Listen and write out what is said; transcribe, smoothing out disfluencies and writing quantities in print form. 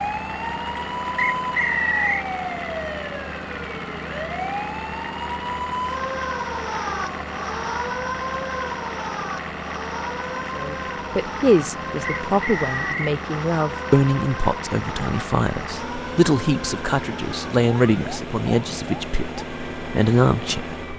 But his was the proper way of making love. Burning in pots over tiny fires. Little heaps of cartridges lay in readiness upon the edges of each pit, and an armchair,